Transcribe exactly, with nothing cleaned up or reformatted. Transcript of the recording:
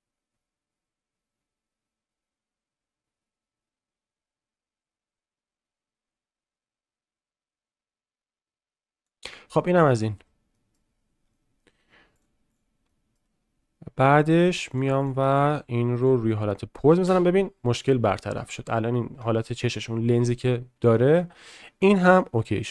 خب اینم از این. بعدش میام و این رو روی حالت پوز میزنم. ببین مشکل برطرف شد. الان این حالت چششون لنزی که داره این هم اوکی شد.